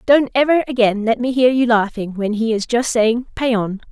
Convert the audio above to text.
Don't ever again let me hear you laughing when he is just saying, "Pay on."